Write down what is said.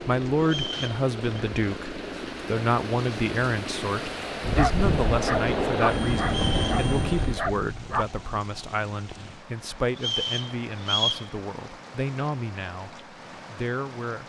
My lord and husband the Duke, though not one of the errant sort, is nonetheless a knight for that reason, and will keep his word about the promised island, in spite of the envy and malice of the world. They gnaw me now, there where